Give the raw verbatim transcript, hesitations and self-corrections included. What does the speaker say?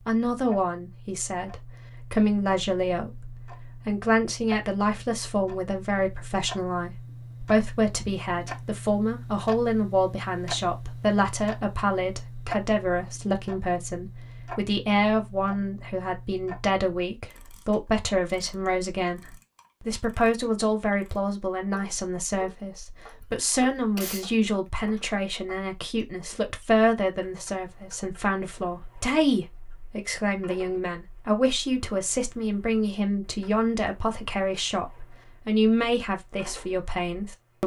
"Another one," he said, coming leisurely up, and glancing at the lifeless form with a very professional eye. Both were to be had, the former a hole in the wall behind the shop, the latter a pallid, cadaverous-looking person, with the air of one who had been dead a week, thought better of it and rose again. This proposal was all very plausible and nice on the surface, but Sir Norman with his usual penetration and acuteness looked further than the surface and found a flaw. "Tay!" exclaimed the young man, "I wish you to assist me in bringing him to yonder apothecary's shop, and you may have this for your pains."